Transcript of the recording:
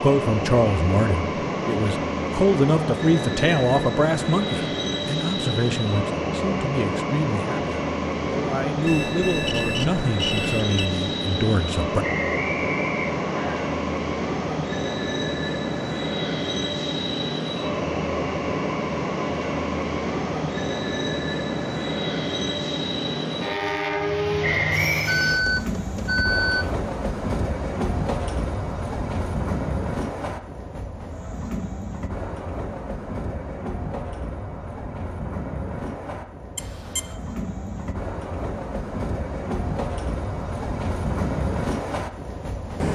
Quote from Charles Martin, "It was cold enough to freeze the tail off a brass monkey," an observation which seemed to me extremely happy, though I knew little or nothing concerning the endurance of Britain.